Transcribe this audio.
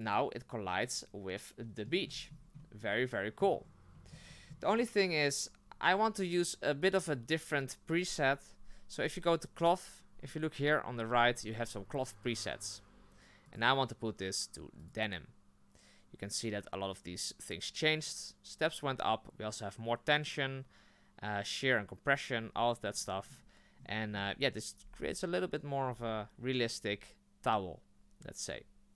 now it collides with the beach. Very, very cool. The only thing is, I want to use a bit of a different preset. So if you go to cloth, if you look here on the right, you have some cloth presets. And I want to put this to denim. You can see that a lot of these things changed. Steps went up. We also have more tension, shear and compression, all of that stuff. And yeah, this creates a little bit more of a realistic towel, let's say.